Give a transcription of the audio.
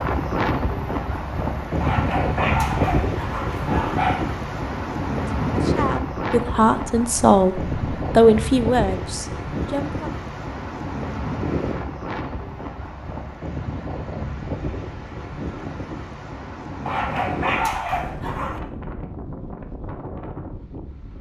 With heart and soul, though in few words, jump up.